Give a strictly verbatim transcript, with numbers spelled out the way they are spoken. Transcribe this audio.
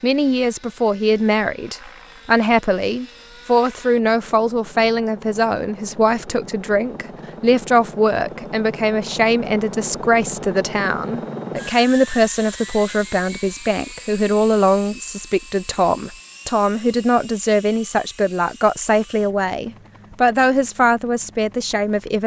Many years before he had married. Unhappily, for through no fault or failing of his own, his wife took to drink, left off work, and became a shame and a disgrace to the town. It came in the person of the porter of Bounderby's bank, who had all along suspected Tom. Tom, who did not deserve any such good luck, got safely away, but though his father was spared the shame of ever